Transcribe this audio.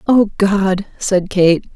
"Oh, God," said Kate.